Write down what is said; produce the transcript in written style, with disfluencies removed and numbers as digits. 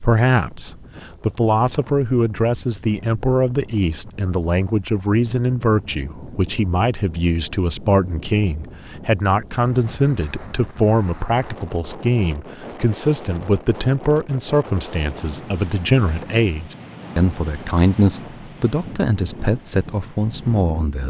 Perhaps the philosopher who addresses the Emperor of the East in the language of reason and virtue, which he might have used to a Spartan king, had not condescended to form a practicable scheme consistent with the temper and circumstances of a degenerate age. And for their kindness, the doctor and his pet set off once more on their